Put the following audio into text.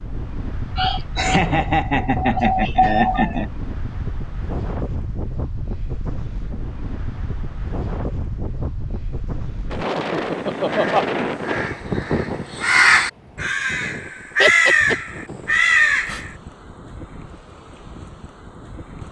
(no speech)